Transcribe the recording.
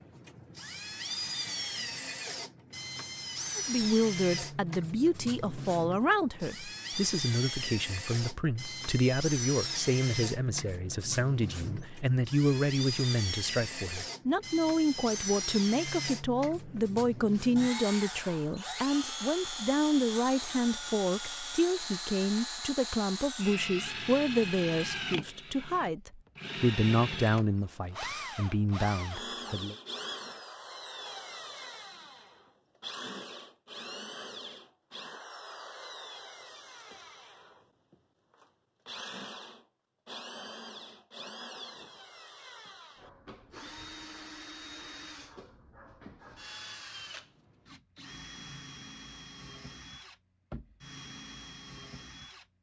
Bewildered at the beauty of all around her. This is a notification from the prince to the Abbot of York, saying that his emissaries have sounded you, and that you are ready with your men to strike for him. Not knowing quite what to make of it all, the boy continued on the trail, and went down the right-hand fork till he came to the clump of bushes where the bears used to hide. He had been knocked down in the fight, and being bound, had